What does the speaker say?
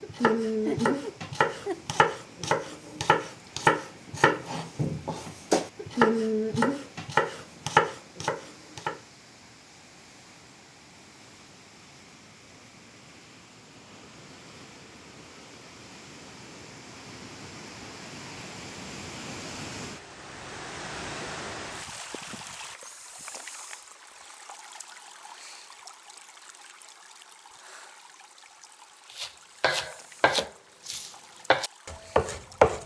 (no speech)